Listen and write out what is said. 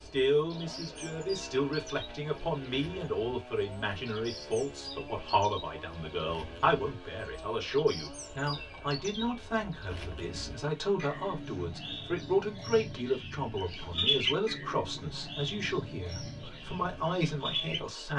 Still, Mrs. Jervis, still reflecting upon me, and all for imaginary faults. But what harm have I done the girl? I won't bear it, I'll assure you. Now, I did not thank her for this, as I told her afterwards, for it brought a great deal of trouble upon me, as well as crossness, as you shall hear. For my eyes and my head are sad.